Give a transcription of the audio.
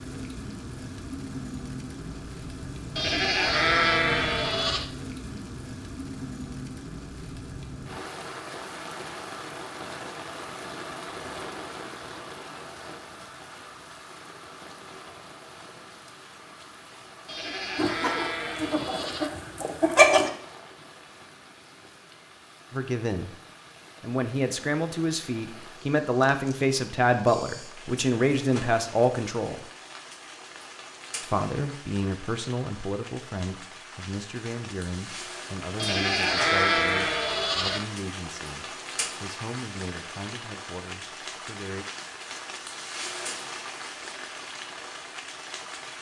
Give in. And when he had scrambled to his feet, he met the laughing face of Tad Butler, which enraged him past all control. Father, being a personal and political friend of Mr. Van Buren and other members of the Celebrate Revenue Agency, his home is made a kind of headquarters for their